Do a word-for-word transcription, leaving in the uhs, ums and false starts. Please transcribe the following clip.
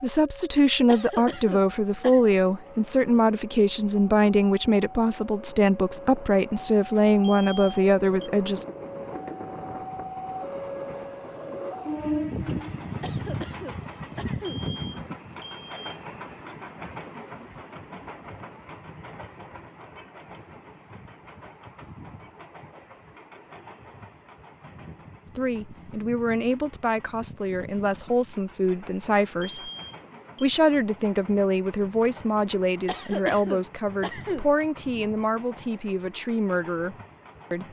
The substitution of the Octavo for the folio, and certain modifications in binding which made it possible to stand books upright instead of laying one above the other with edges three, and we were enabled to buy costlier and less wholesome food than ciphers. We shuddered to think of Millie, with her voice modulated and her elbows covered, pouring tea in the marble teepee of a tree murderer.